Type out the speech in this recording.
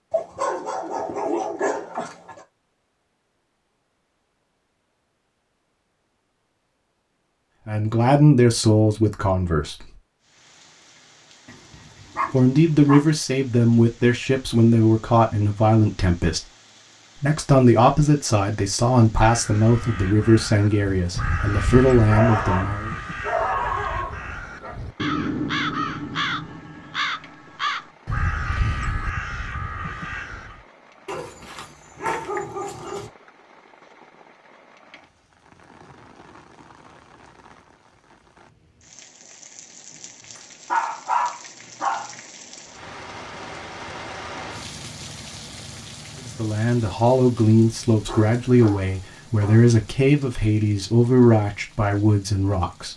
and gladden their souls with converse. For indeed the river saved them with their ships when they were caught in a violent tempest. Next, on the opposite side, they saw and passed the mouth of the river Sangarius, and the fertile land of the land, a hollow gleam slopes gradually away, where there is a cave of Hades overarched by woods and rocks.